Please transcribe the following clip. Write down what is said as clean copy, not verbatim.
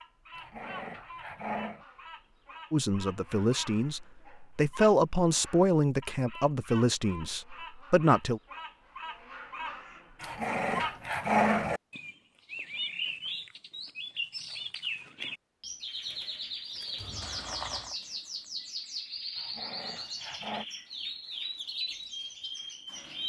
Thousands of the Philistines, they fell upon spoiling the camp of the Philistines, but not till